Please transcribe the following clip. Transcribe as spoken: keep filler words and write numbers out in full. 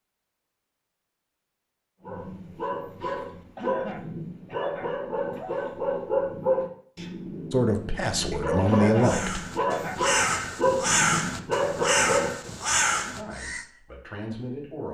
Sort of password among the elect. But transmitted orally.